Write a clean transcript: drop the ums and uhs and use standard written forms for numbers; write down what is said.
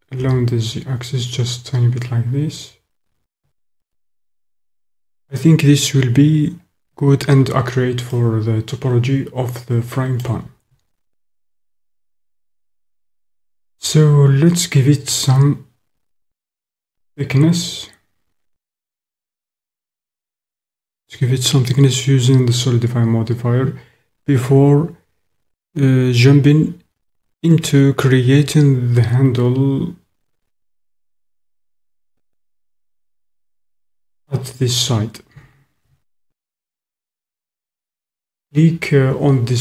along the z-axis just a tiny bit like this. I think this will be good and accurate for the topology of the frying pan. So let's give it some thickness. Let's give it some thickness using the solidify modifier before jumping into creating the handle at this side. Click on this